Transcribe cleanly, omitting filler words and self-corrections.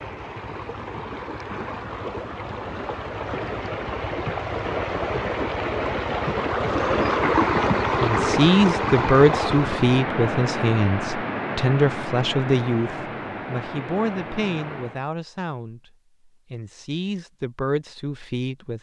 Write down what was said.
And seized the bird's 2 feet with his hands, tender flesh of the youth. But he bore the pain without a sound, and seized the bird's 2 feet with